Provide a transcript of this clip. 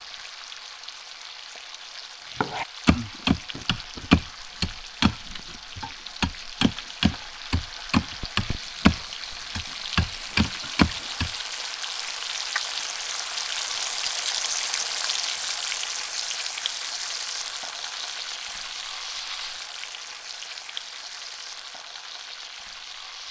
(no speech)